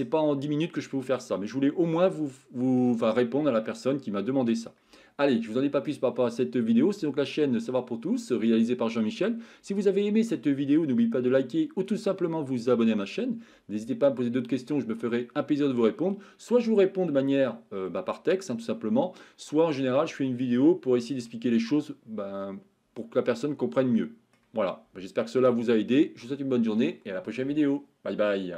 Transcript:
c'est pas en 10 minutes que je peux vous faire ça. Mais je voulais au moins vous répondre à la personne qui m'a demandé ça. Allez, je ne vous en dis pas plus par rapport à cette vidéo. C'est donc la chaîne Savoir pour tous, réalisée par Jean-Michel. Si vous avez aimé cette vidéo, n'oubliez pas de liker ou tout simplement vous abonner à ma chaîne. N'hésitez pas à me poser d'autres questions, je me ferai un plaisir de vous répondre. Soit je vous réponds de manière par texte, tout simplement. Soit en général, je fais une vidéo pour essayer d'expliquer les choses pour que la personne comprenne mieux. Voilà, j'espère que cela vous a aidé. Je vous souhaite une bonne journée et à la prochaine vidéo. Bye bye.